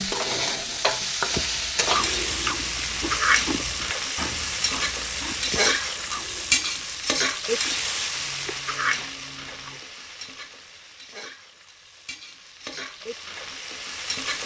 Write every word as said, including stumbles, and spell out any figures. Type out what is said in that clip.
It